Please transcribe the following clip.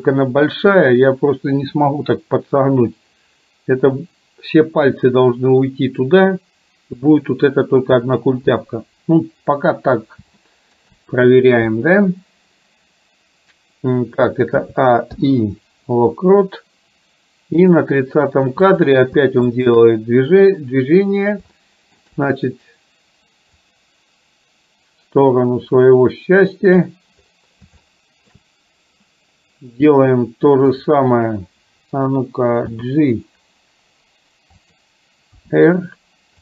Она большая, я просто не смогу так подсогнуть. Это все пальцы должны уйти туда. Будет вот это только одна культяпка. Ну, пока так проверяем, да? Так, это А.И. Локрот. И на 30-м кадре опять он делает движение. Значит, в сторону своего счастья. Делаем то же самое. А ну-ка, G, R.